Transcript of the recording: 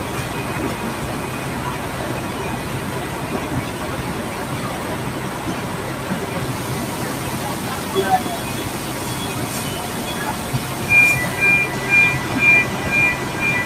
(no speech)